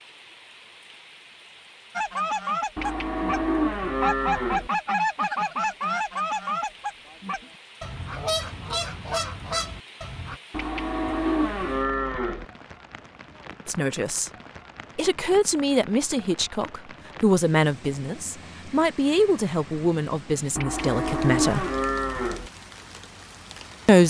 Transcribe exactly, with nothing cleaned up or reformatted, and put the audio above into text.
Notice. It occurred to me that Mister Hitchcock, who was a man of business, might be able to help a woman of business in this delicate matter. Knows